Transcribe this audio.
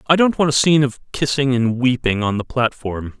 I don't want a scene of kissing and weeping on the platform.